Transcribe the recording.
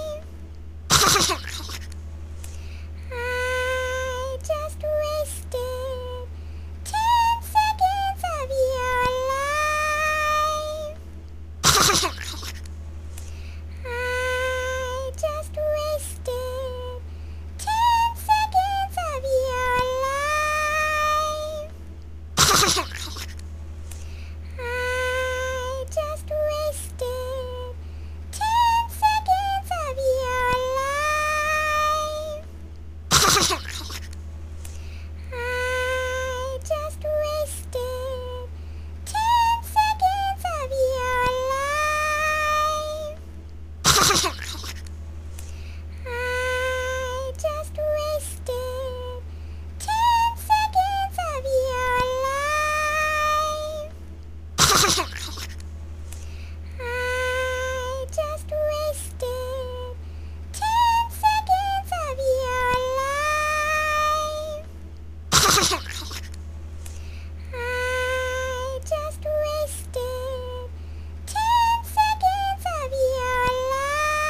I just wasted 10 seconds of your life. I just wasted 10 seconds of your life. I just wasted 10 seconds of your life. I just wasted 10 seconds of your life. I just wasted 10 seconds of your life. I just wasted 10 seconds of your life. I just wasted